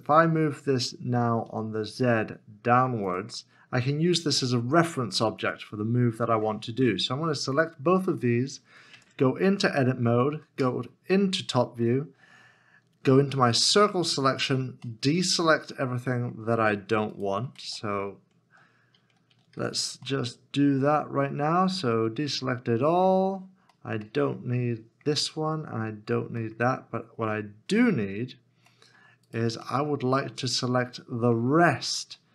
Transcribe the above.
If I move this now on the Z downwards, I can use this as a reference object for the move that I want to do. So I'm going to select both of these, go into edit mode, go into top view, go into my circle selection, deselect everything that I don't want. So let's just do that right now. So deselect it all. I don't need this one, and I don't need that, but what I do need is I would like to select the rest